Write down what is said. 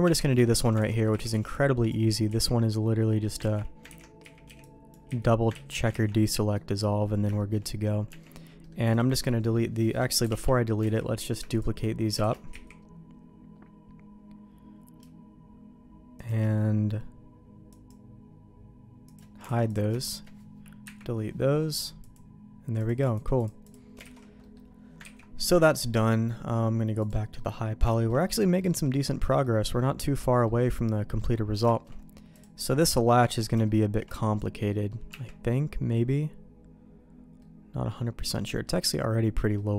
We're just going to do this one right here, which is incredibly easy. This one is literally just a double checker deselect dissolve, and then we're good to go. And I'm just going to delete the, actually before I delete it, let's just duplicate these up. And hide those, delete those, and there we go, cool. So that's done. I'm going to go back to the high poly. We're actually making some decent progress. We're not too far away from the completed result. So this latch is going to be a bit complicated, I think, maybe. Not 100% sure. It's actually already pretty low